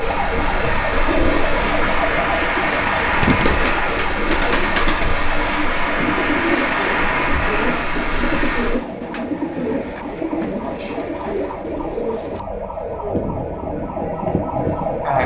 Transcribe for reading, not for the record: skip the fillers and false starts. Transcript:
(no speech)